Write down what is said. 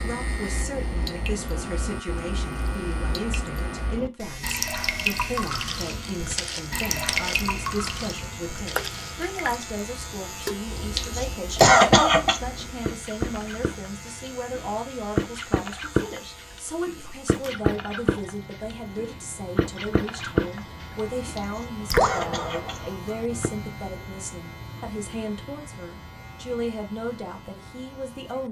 Ralph was certain that this was her situation. He knew on instinct, in advance, the form that in such an event Arden's displeasure would take. During the last days of school preceding Easter vacation, they was much canvassing among their friends to see whether all the articles promised were finished. So impressed were they by the visit that they had little to say until they reached home, where they found Mrs. Barlow a very sympathetic listener. At his hand towards her, Julia had no doubt that he was the owner